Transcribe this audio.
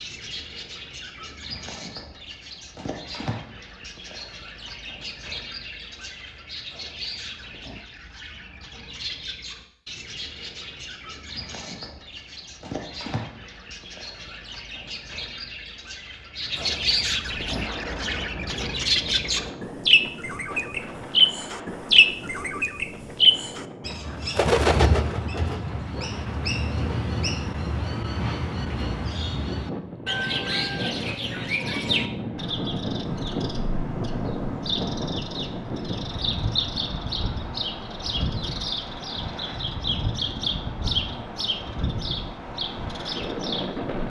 (no speech)